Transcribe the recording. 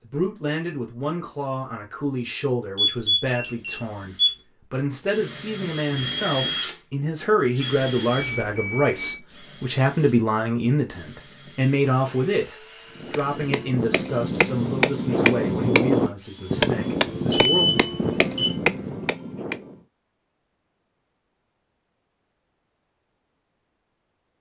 The brute landed with one claw on a coolie's shoulder, which was badly torn. But instead of seizing the man himself, in his hurry he grabbed a large bag of rice, which happened to be lying in the tent, and made off with it, dropping it in disgust some little distance away when he realized his mistake. This world...